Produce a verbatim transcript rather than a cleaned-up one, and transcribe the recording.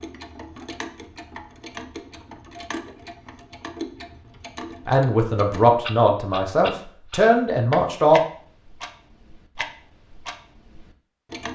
and with an abrupt nod to myself, turned and marched off.